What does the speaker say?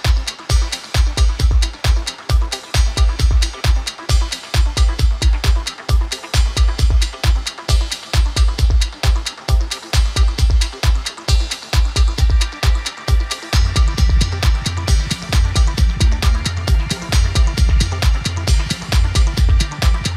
(no speech)